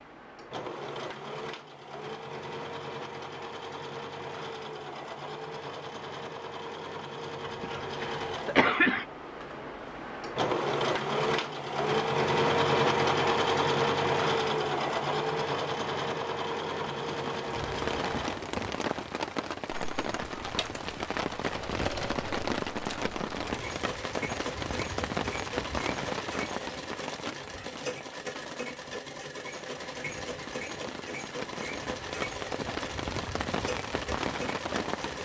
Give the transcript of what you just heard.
(no speech)